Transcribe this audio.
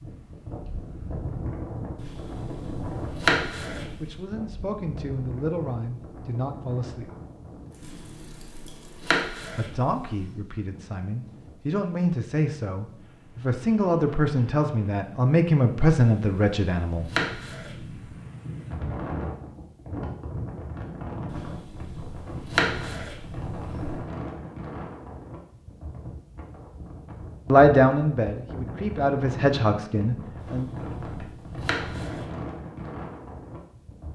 which wasn't spoken to in the little rhyme, did not fall asleep. A donkey, repeated Simon. You don't mean to say so. If a single other person tells me that, I'll make him a present of the wretched animal. Lie down in bed, he would creep out of his hedgehog skin and